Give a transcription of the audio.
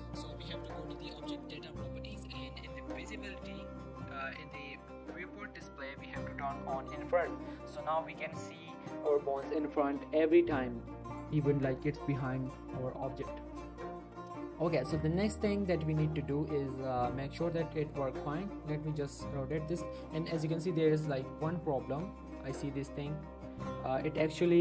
So we have to go to the object data properties, and in the visibility in the viewport display we have to turn on in front. So now we can see our bones in front every time, even like it's behind our object. Okay, so the next thing that we need to do is make sure that it works fine. Let me just rotate this, and as you can see there is like one problem. I see this thing, it actually